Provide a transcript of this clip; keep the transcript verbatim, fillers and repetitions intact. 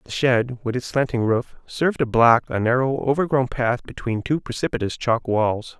The shed, with its slanting roof, served to block a narrow, overgrown path between two precipitous chalk walls.